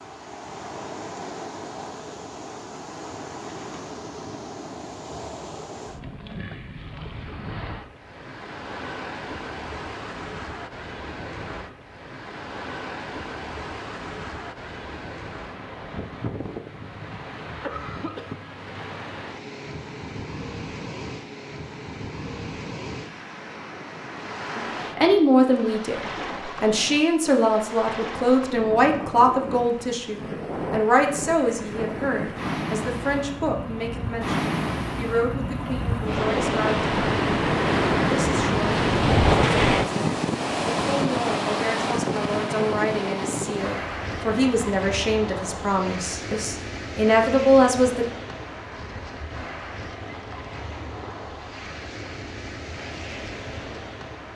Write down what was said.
Any more than we did, and she and Sir Launcelot were clothed in white cloth of gold tissue, and right so as ye have heard, as the French book maketh mention, he rode with the queen from Joyous Gard to this is sure, the full Lord will bear trust my lord's own writing and his seal, for he was never shamed of his promise. Inevitable as was the